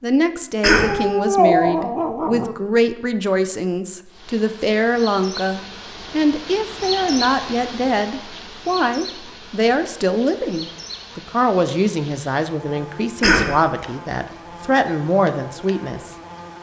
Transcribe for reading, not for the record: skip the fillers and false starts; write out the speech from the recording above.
The next day the king was married, with great rejoicings, to the fair Lanka, and if they are not yet dead, why, they are still living. The Carl was using his eyes with an increasing suavity that threatened more than sweetness.